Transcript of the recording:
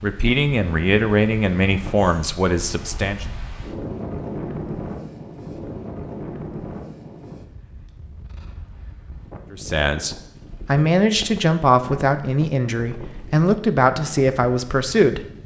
repeating and reiterating in many forms what is substantial. Says, I managed to jump off without any injury and looked about to see if I was pursued.